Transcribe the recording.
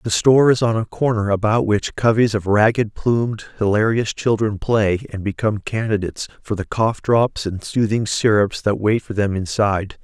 The store is on a corner about which coveys of ragged-plumed, hilarious children play and become candidates for the cough drops and soothing syrups that wait for them inside.